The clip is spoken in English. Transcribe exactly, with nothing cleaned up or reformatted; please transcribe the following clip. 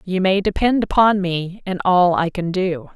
You may depend upon me in all I can do.